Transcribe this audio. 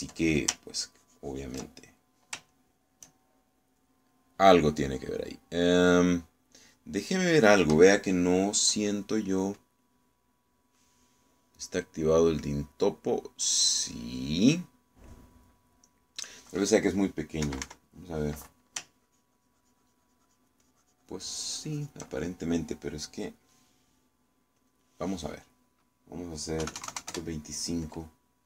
Así que, pues, obviamente, algo tiene que ver ahí. Déjeme ver algo. Vea que no siento yo. ¿Está activado el dintopo? Sí. Debe ser que es muy pequeño. Vamos a ver. Pues sí, aparentemente, pero es que... Vamos a ver. Vamos a hacer 25.